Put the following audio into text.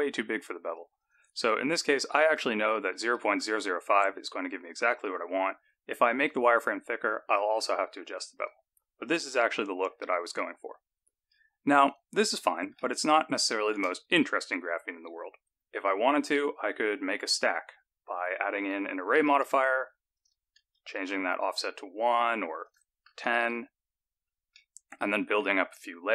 way too big for the bevel. So in this case, I actually know that 0.005 is going to give me exactly what I want. If I make the wireframe thicker, I'll also have to adjust the bevel. But this is actually the look that I was going for. Now, this is fine, but it's not necessarily the most interesting graphene in the world. If I wanted to, I could make a stack by adding in an array modifier, changing that offset to 1 or 10, and then building up a few layers.